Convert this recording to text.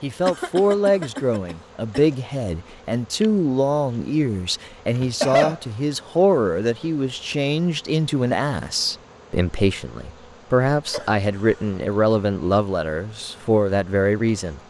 He felt 4 legs growing, a big head, and 2 long ears, and he saw to his horror that he was changed into an ass. Impatiently. Perhaps I had written irrelevant love letters for that very reason.